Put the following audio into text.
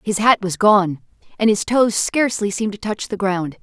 His hat was gone, and his toes scarcely seemed to touch the ground.